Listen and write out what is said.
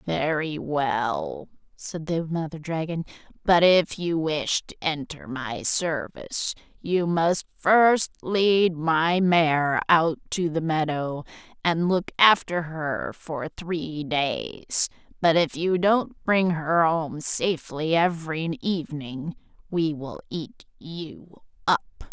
"Very well," said the Mother Dragon, "but if you wish to enter my service, you must first lead my mare out to the meadow and look after her for 3 days. But if you don't bring her home safely every evening, we will eat you up."